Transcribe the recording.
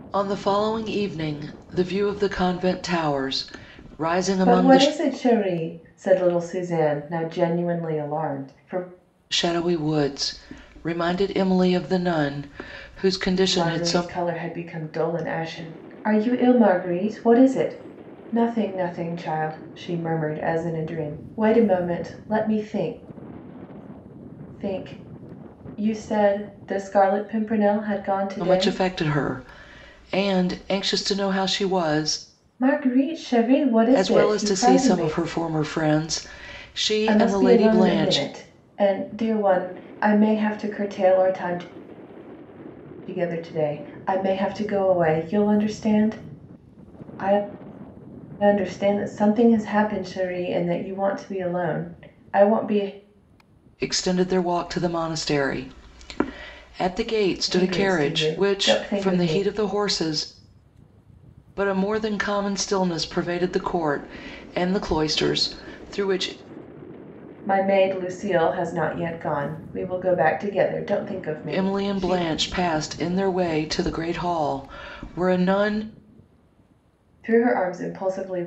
On the following evening, the view of the convent towers, rising among the... But what is it, chérie? Said little Suzanne, now genuinely alarmed. From shadowy woods, reminded Emily of the nun, whose condition Marguerite's color had become dull and ashen. Are you ill, Marguerite? What is it? Nothing, nothing, child, she murmured as in a dream. Wait a moment, let me think. Think. You said the Scarlet Pimpernel had gone today? Much affected her, and, anxious to know how she was, Marguerite, chérie, what is it? As well as to see some of her former friends, she and the Lady Blanche. And, dear one, I may have to curtail our time together today. I may have to go away. You'll understand? I understand that something has happened, chérie, and that you want to be alone. I won't be... Extended their walk to the monastery. At the gate stood a carriage, which, from the heat of the horses, but a more than common stillness pervaded the court and the cloisters, through which... My maid, Lucille, has not yet gone. We will go back together. Don't think of me. Emily and Blanche passed in their way to the great hall, where a nun threw her arms impulsively